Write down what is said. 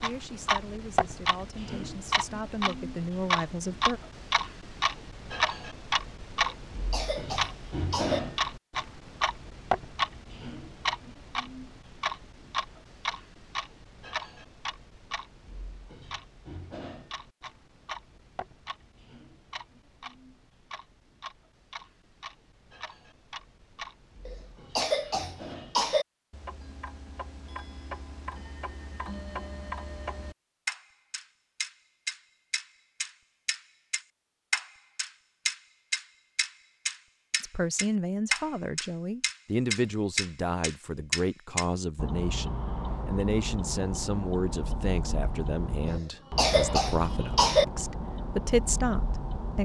Here she steadily resisted all temptations to stop and look at the new arrivals of Burke. Percy and Van's father, Joey. The individuals have died for the great cause of the nation, and the nation sends some words of thanks after them and as the profit of it. The tit stopped.